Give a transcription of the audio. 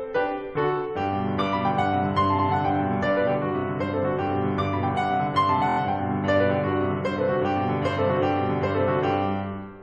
(no speech)